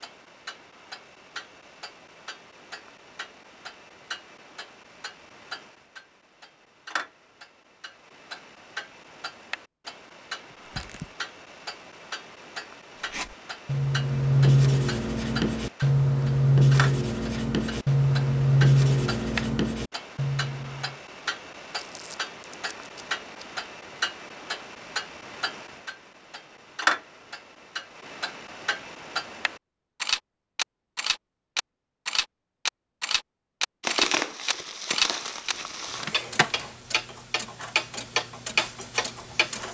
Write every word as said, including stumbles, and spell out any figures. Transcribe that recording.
(no speech)